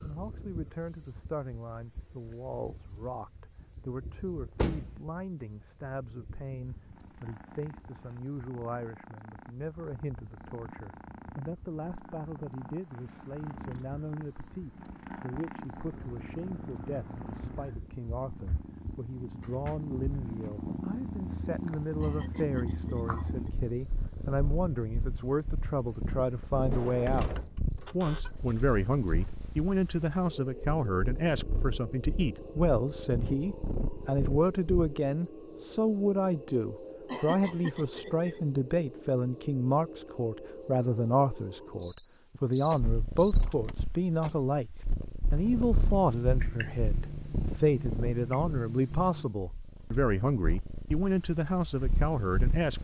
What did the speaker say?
When Hawksley returned to the starting line, the walls rocked. There were 2 or 3 blinding stabs of pain, but he faced this unusual Irishman with never a hint of the torture. And at the last battle that he did was slain Sir Nanaun le Petit, for which he put to a shameful death in despite of King Arthur, for he was drawn limb-veal. "I've been set in the middle of a fairy story," said Kitty, "and I'm wondering if it's worth the trouble to try to find a way out." Once, when very hungry, he went into the house of a cowherd and asked for something to eat. "Well," said he, "an it were to do again, so would I do, for I had liefer strife and debate fell in King Mark's court rather than Arthur's court, for the honour of both courts be not alike." An evil thought had entered her head. Fate had made it honourably possible. Very hungry, he went into the house of a cowherd and asked